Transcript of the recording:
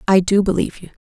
I do believe you.